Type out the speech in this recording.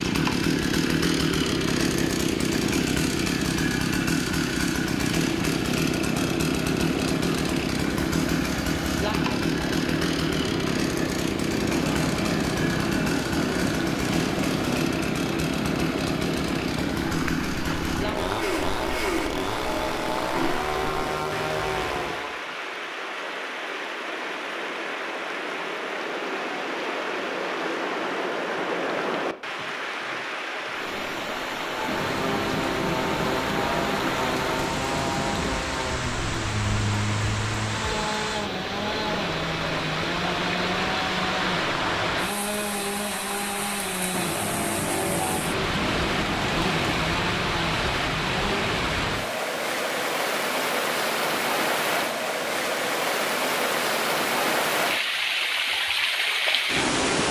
(no speech)